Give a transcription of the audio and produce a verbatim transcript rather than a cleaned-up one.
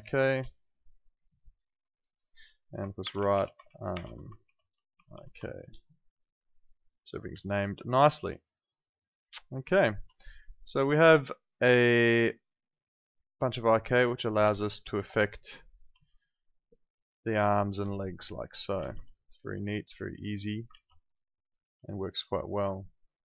Okay. And let's write, um, okay. So everything's named nicely. Okay. So we have a bunch of I K which allows us to affect the arms and legs like so. It's very neat, it's very easy, and works quite well.